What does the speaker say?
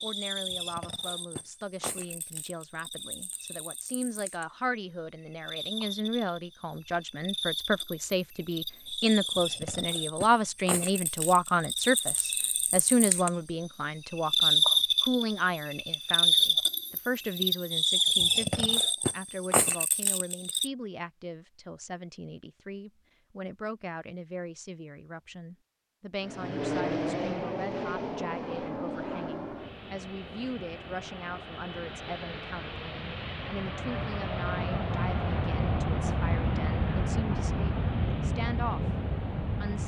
Ordinarily, a lava flow moves sluggishly and congeals rapidly, so that what seems like a hardihood in the narrating is in reality calm judgment, for it's perfectly safe to be in the close vicinity of a lava stream and even to walk on its surface, as soon as one would be inclined to walk on cooling iron in a foundry. The first of these was in 1650, after which the volcano remained feebly active till 1783, when it broke out in a very severe eruption. The banks on each side of the stream were red-hot, jagged, and overhanging, as we viewed it rushing out from under its ebony counterpane, and in the twinkling of an eye, diving again into its fiery den, it seemed to say, "Stand off,